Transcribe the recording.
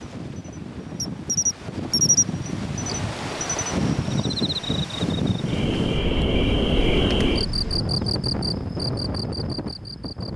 (no speech)